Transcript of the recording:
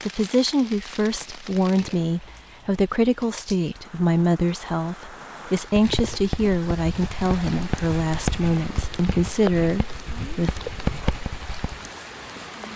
The physician who first warned me of the critical state of my mother's health is anxious to hear what I can tell him of her last moments and consider with